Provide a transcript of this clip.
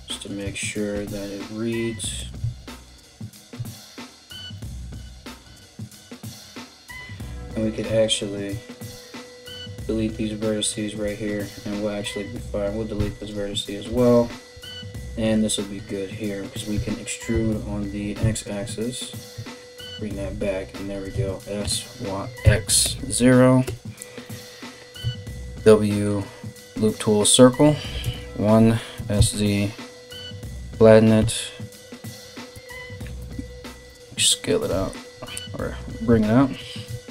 just to make sure that it reads. And we could actually delete these vertices right here, and we'll actually be fine. We'll delete this vertice as well, and this will be good here because we can extrude on the x-axis. Bring that back, and there we go. X0, W loop tool circle, 1 SZ, flatten it, scale it out or bring it out.